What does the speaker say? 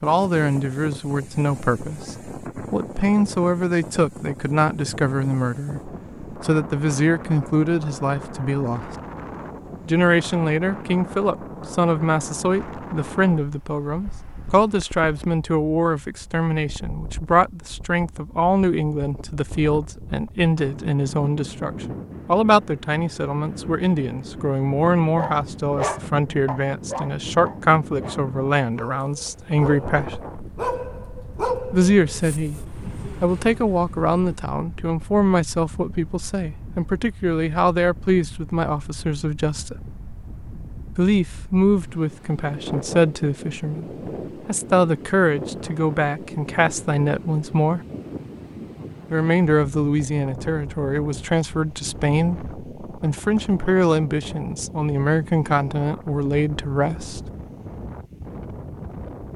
but all their endeavors were to no purpose. What pains soever they took, they could not discover the murderer, so that the vizier concluded his life to be lost. A generation later, King Philip, son of Massasoit, the friend of the Pilgrims, called his tribesmen to a war of extermination which brought the strength of all New England to the fields and ended in his own destruction. All about their tiny settlements were Indians, growing more and more hostile as the frontier advanced and as sharp conflicts over land aroused angry passion. "Vizier," said he, "I will take a walk around the town to inform myself what people say, and particularly how they are pleased with my officers of justice." Khalif, moved with compassion, said to the fisherman, "Hast thou the courage to go back and cast thy net once more?" The remainder of the Louisiana Territory was transferred to Spain, and French imperial ambitions on the American continent were laid to rest.